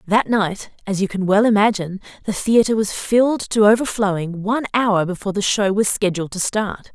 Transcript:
That night, as you can well imagine, the theatre was filled to overflowing 1 hour before the show was scheduled to start.